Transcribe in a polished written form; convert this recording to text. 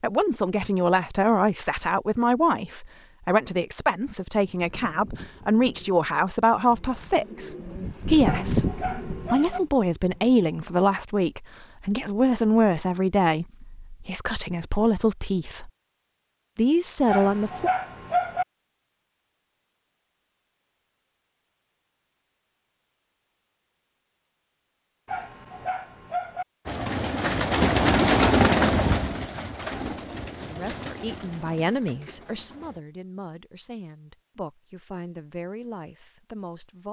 At once on getting your letter, I set out with my wife. I went to the expense of taking a cab and reached your house about 6:30. P.S. My little boy has been ailing for the last week and gets worse and worse every day. He's cutting his poor little teeth. These settle on the floor. The rest are eaten by enemies or smothered in mud or sand. Book you find the very life, the most